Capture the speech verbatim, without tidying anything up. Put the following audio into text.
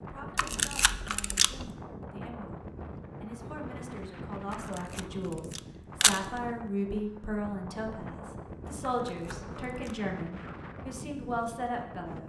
The prophet himself is the emerald, and his four ministers are called also after jewels: sapphire, ruby, pearl, and topaz. The soldiers, Turk and German, who seemed well set up about it,